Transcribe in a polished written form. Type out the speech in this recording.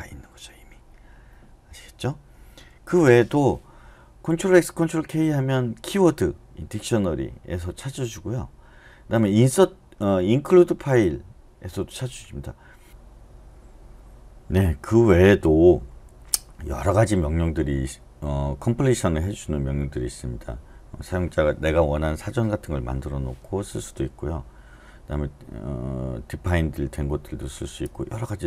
있는 거죠. 이미 아시겠죠? 그 외에도 컨트롤 X, 컨트롤 K 하면 키워드 딕셔너리에서 찾아주고요. 그 다음에 인클루드 파일에서도 찾아줍니다. 네, 그 외에도 여러 가지 명령들이 컴플리션을 해주는 명령들이 있습니다. 사용자가 내가 원하는 사전 같은 걸 만들어 놓고 쓸 수도 있고요. 그 다음에 디파인드 된 것들도 쓸 수 있고 여러 가지